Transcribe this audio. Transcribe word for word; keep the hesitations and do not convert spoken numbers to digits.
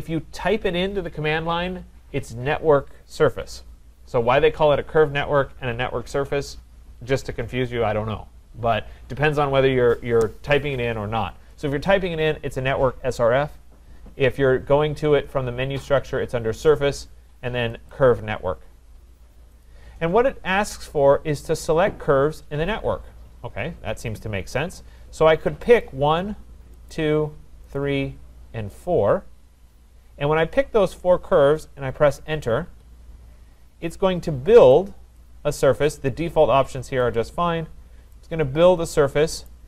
if you type it into the command line, it's network surface. So why they call it a curved network and a network surface, just to confuse you, I don't know. But depends on whether you're, you're typing it in or not. So if you're typing it in, it's a network S R F. If you're going to it from the menu structure, it's under surface and then curved network. And what it asks for is to select curves in the network. OK, that seems to make sense. So I could pick one, two, three, and four. And when I pick those four curves and I press Enter, it's going to build a surface. The default options here are just fine. It's going to build a surface